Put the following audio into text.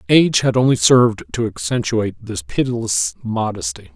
Age had only served to accentuate this pitiless modesty.